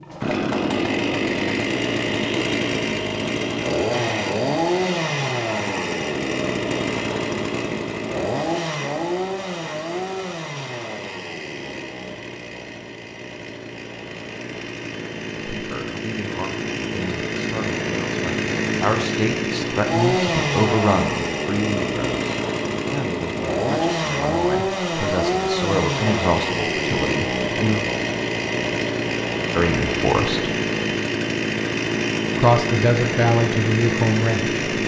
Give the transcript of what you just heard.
Our state is threatened to be overrun with free Negroes. Yeah, they will be purchased in Illinois, possessing the soil's inexhaustible fertility, and burying the forest. Cross the desert valley to the Yukon Ranch.